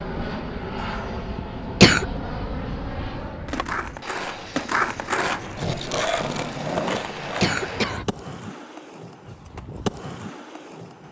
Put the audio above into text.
(no speech)